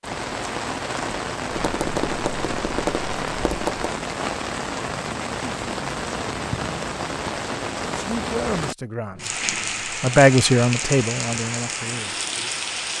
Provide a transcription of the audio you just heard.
Mr. Grant. My bag was here on the table. I don't know what to do.